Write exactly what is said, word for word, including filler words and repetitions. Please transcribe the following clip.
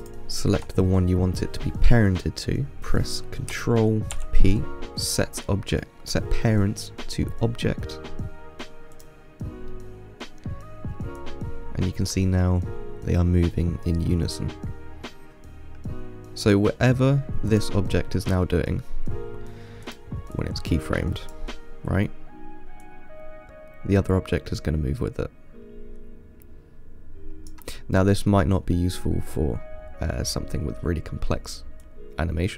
select the one you want it to be parented to, press Control P, set object, set parent to object, and you can see now they are moving in unison. So whatever this object is now doing when it's keyframed, right, the other object is going to move with it. Now this might not be useful for uh, something with really complex animation.